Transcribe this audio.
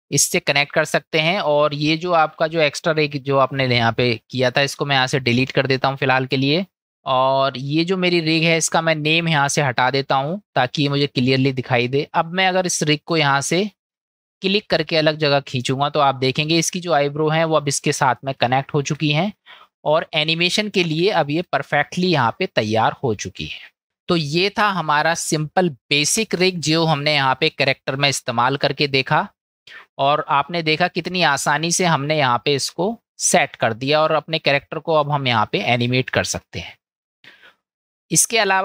इससे कनेक्ट कर सकते हैं। और ये जो आपका जो एक्स्ट्रा रे जो आपने यहाँ पे किया था इसको मैं यहाँ से डिलीट कर देता हूँ फिलहाल के लिए। और ये जो मेरी रिग है इसका मैं नेम यहाँ से हटा देता हूँ ताकि ये मुझे क्लियरली दिखाई दे। अब मैं अगर इस रिग को यहाँ से क्लिक करके अलग जगह खींचूंगा तो आप देखेंगे इसकी जो आईब्रो हैं वो अब इसके साथ में कनेक्ट हो चुकी हैं और एनिमेशन के लिए अब ये परफेक्टली यहाँ पे तैयार हो चुकी है। तो ये था हमारा सिंपल बेसिक रिग जो हमने यहाँ पे कैरेक्टर में इस्तेमाल करके देखा और आपने देखा कितनी आसानी से हमने यहाँ पे इसको सेट कर दिया और अपने कैरेक्टर को अब हम यहाँ पे एनिमेट कर सकते हैं। इसके अलावा